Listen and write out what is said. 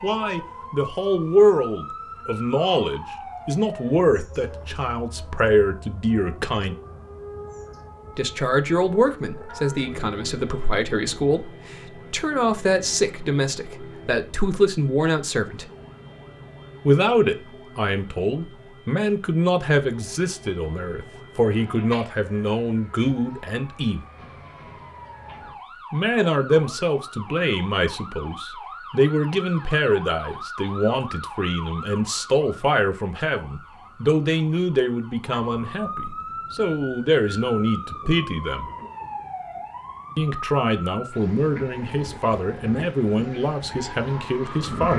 Why the whole world of knowledge is not worth that child's prayer to dear kind. Discharge your old workman, says the economist of the proprietary school. Turn off that sick domestic, that toothless and worn-out servant. Without it, I am told, man could not have existed on earth, for he could not have known good and evil. Men are themselves to blame, I suppose. They were given paradise, they wanted freedom, and stole fire from heaven, though they knew they would become unhappy, so there is no need to pity them. Being tried now for murdering his father, and everyone loves his having killed his father.